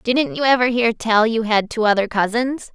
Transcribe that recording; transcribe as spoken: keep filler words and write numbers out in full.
Didn't you ever hear tell you had two other cousins?